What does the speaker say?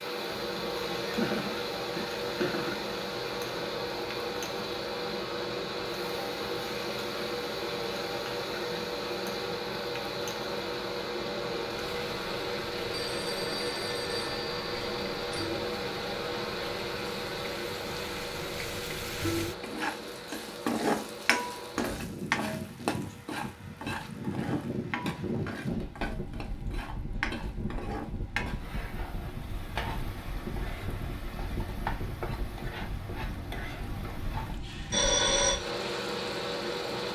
(no speech)